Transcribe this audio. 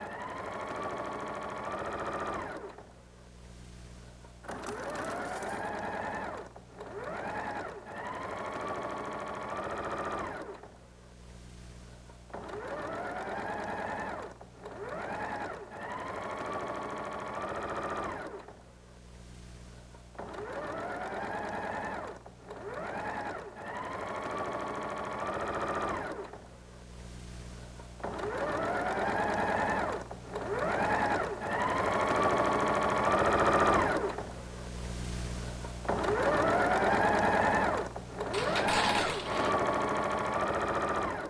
(no speech)